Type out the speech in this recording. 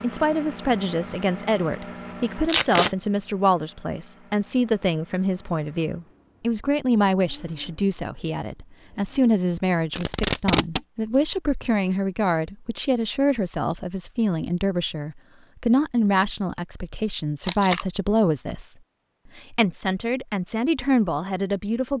In spite of his prejudice against Edward, he could put himself into Mr. Waldorf's place, and see the thing from his point of view. It was greatly my wish that he should do so, he added, as soon as his marriage was fixed on. The wish of procuring her regard, which she had assured herself of his feeling in Derbyshire, could not in rational expectation survive such a blow as this. And Centred and Sandy Turnbull headed a beautiful